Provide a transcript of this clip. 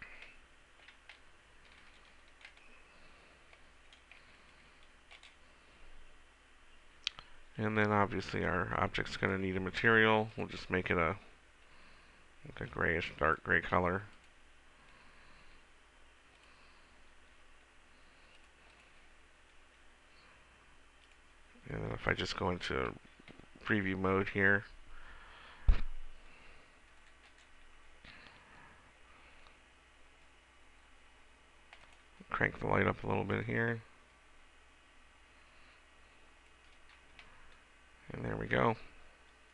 And then obviously our object's going to need a material. We'll just make it a grayish, dark gray color. And then if I just go into preview mode here, crank the light up a little bit here. And there we go.